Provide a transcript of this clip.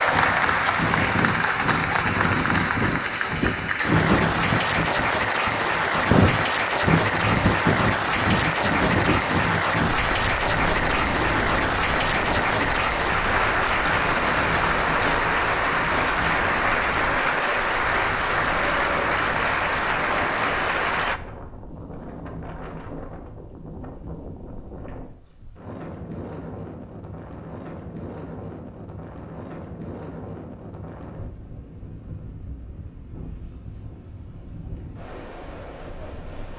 (no speech)